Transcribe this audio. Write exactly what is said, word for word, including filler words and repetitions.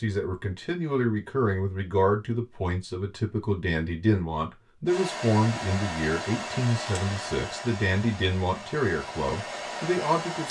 that were continually recurring with regard to the points of a typical Dandy Dinmont that was formed in the year eighteen seventy-six, the Dandy Dinmont Terrier Club, with the object of